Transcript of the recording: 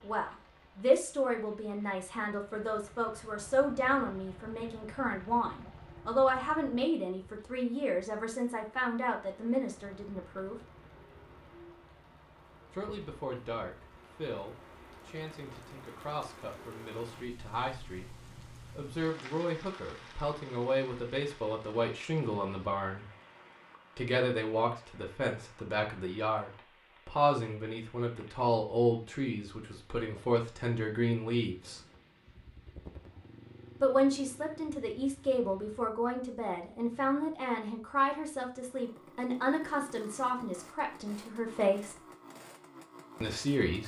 Well, this story will be a nice handle for those folks who are so down on me for making currant wine, although I haven't made any for 3 years ever since I found out that the minister didn't approve. Shortly before dark, Phil, chancing to take a crosscut from Middle Street to High Street, observed Roy Hooker pelting away with a baseball at the white shingle on the barn. Together they walked to the fence at the back of the yard, pausing beneath one of the tall old trees which was putting forth tender green leaves. But when she slipped into the east gable before going to bed and found that Anne had cried herself to sleep, an unaccustomed softness crept into her face. In the series,